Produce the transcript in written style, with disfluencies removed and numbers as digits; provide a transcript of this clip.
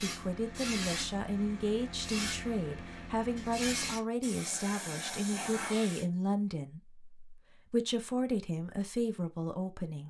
He quitted the militia and engaged in trade, having brothers already established in a good way in London, which afforded him a favorable opening.